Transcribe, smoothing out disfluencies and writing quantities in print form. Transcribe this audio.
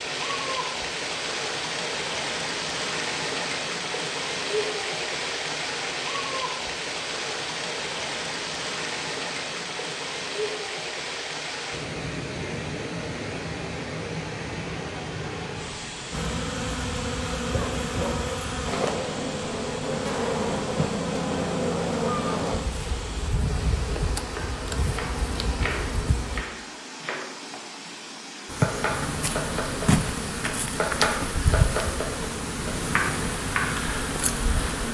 (no speech)